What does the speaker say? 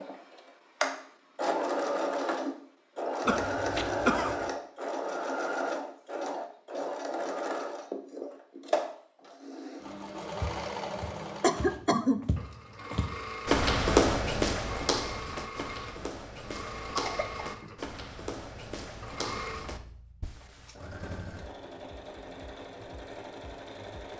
(no speech)